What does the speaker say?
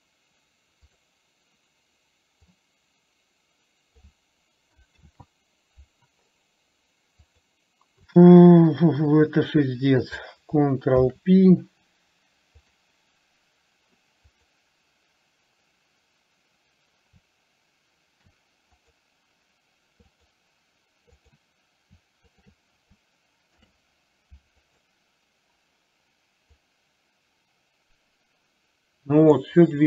Это пиздец. Ctrl-P. Ну вот, все движется.